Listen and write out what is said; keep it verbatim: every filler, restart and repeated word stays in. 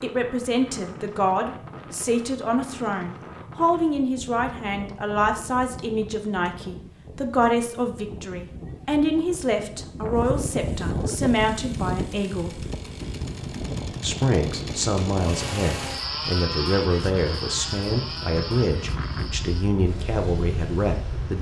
It represented the God seated on a throne, holding in his right hand a life-sized image of Nike, the goddess of victory, and in his left a royal scepter surmounted by an eagle. Springs some miles ahead, and that the river there was spanned by a bridge which the Union cavalry had wrecked